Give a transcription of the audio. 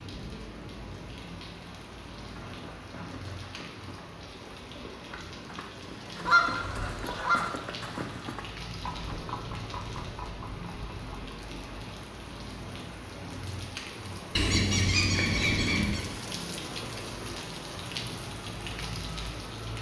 (no speech)